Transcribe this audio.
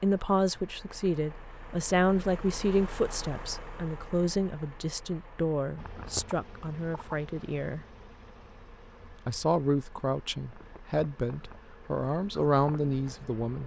In the pause which succeeded, a sound like receding footsteps and the closing of a distant door struck on her affrighted ear. I saw Ruth crouching, head bent, her arms around the knees of the woman.